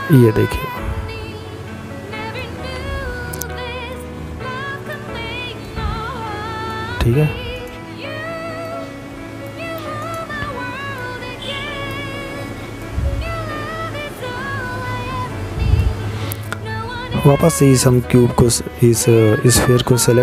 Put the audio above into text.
ये देखिए, ठीक है। वापस से इस हम क्यूब को, इस स्फीयर को सेलेक्ट